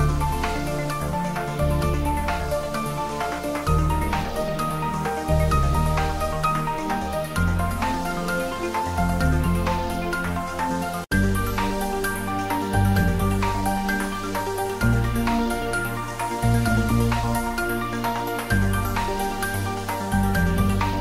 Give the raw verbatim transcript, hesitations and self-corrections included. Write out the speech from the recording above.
(no speech)